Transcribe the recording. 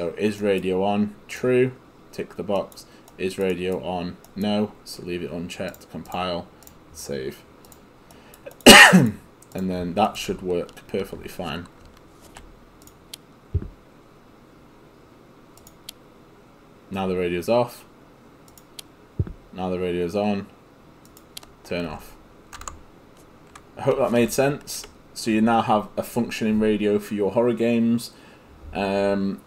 So is radio on? True, tick the box. Is radio on? No, so leave it unchecked, compile, save. And then that should work perfectly fine. Now the radio's off. Now the radio's on. Turn off. I hope that made sense. So you now have a functioning radio for your horror games.